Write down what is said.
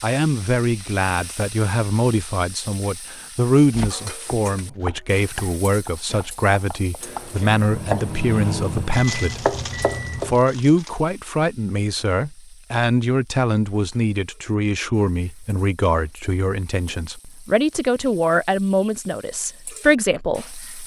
I am very glad that you have modified somewhat the rudeness of form which gave to a work of such gravity the manner and appearance of a pamphlet. For you quite frightened me, sir, and your talent was needed to reassure me in regard to your intentions. Ready to go to war at a moment's notice. For example,